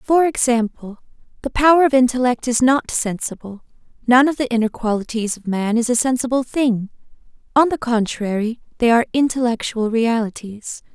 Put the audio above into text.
For example, the power of intellect is not sensible. None of the inner qualities of man is a sensible thing. On the contrary, they are intellectual realities.